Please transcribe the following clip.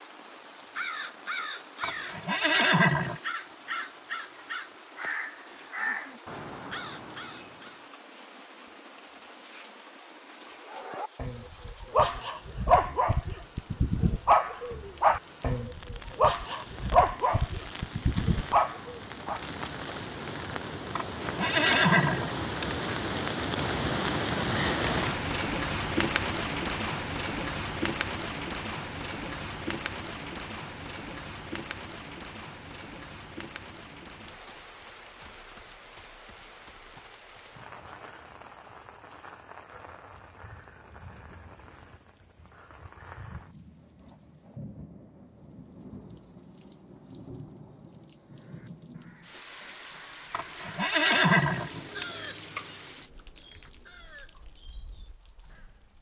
(no speech)